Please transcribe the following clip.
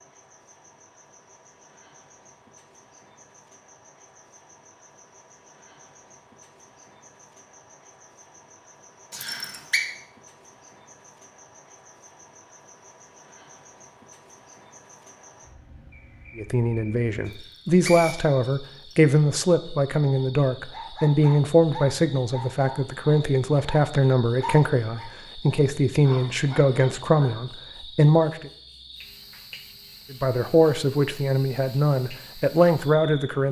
The Athenian invasion. These last, however, gave them the slip by coming in the dark, and being informed by signals of the fact that the Corinthians left half their number at Cenchreae, in case the Athenians should go against Crommyon, and marched by their horse, of which the enemy had none, at length routed the Corinthians